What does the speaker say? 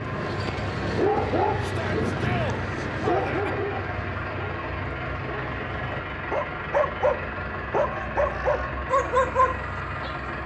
Stand still!